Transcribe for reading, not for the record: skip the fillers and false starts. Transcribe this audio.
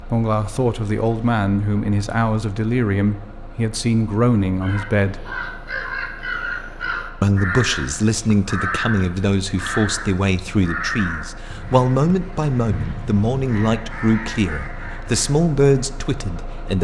Danglars thought of the old man whom in his hours of delirium he had seen groaning on his bed. Among the bushes, listening to the coming of those who forced their way through the trees, while moment by moment the morning light grew clearer, the small birds twittered, and